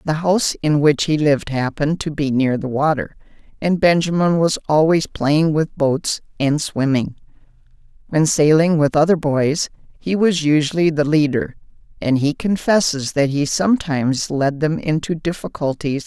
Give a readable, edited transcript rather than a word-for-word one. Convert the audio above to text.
The house in which he lived happened to be near the water, and Benjamin was always playing with boats and swimming. When sailing with other boys, he was usually the leader, and he confesses that he sometimes led them into difficulties